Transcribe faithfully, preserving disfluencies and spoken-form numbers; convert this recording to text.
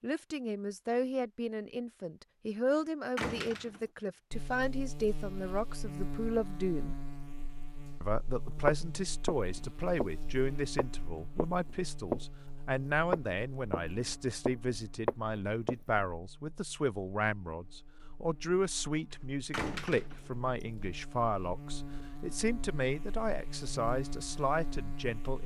Lifting him as though he had been an infant, he hurled him over the edge of the cliff to find his death on the rocks of the Pool of Doom. That the pleasantest toys to play with during this interval were my pistols, and now and then when I listlessly visited my loaded barrels with the swivel ramrods, or drew a sweet musical click from my English firelocks, it seemed to me that I exercised a slight and gentle